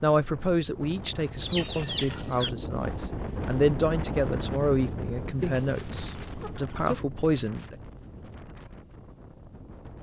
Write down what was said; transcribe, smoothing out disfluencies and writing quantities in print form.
Now I propose that we each take a small quantity of the powder tonight, and then dine together tomorrow evening and compare notes. It's a powerful poison.